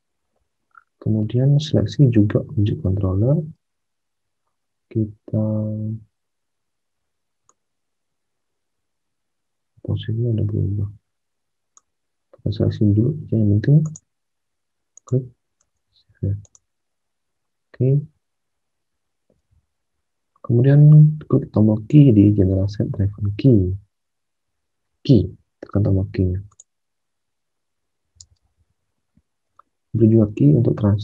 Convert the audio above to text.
Kemudian seleksi juga objek controller. Kita posisinya ada berubah. Kita seleksi dulu, yang penting klik save. Oke. Kemudian klik tombol key di general set driven key. Tekan tombol key-nya. Beri juga key untuk transfer